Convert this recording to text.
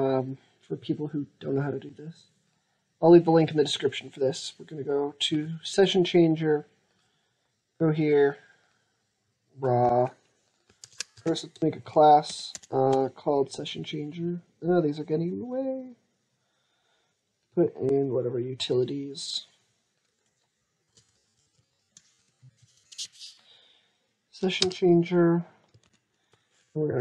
for people who don't know how to do this. I'll leave the link in the description for this. We're going to go to Session Changer, go here, raw. First, let's make a class called Session Changer. Oh, these are getting in the way. Put in whatever utilities. Session Changer. We're going to